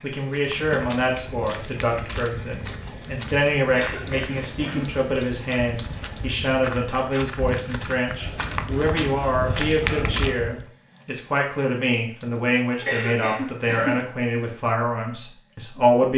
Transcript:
We can reassure him on that score, said Dr. Ferguson, and standing erect, making a speaking trumpet of his hands, he shouted at the top of his voice in French: "Whoever you are, be of good cheer. It's quite clear to me, from the way in which they made off, that they are unacquainted with firearms. All would be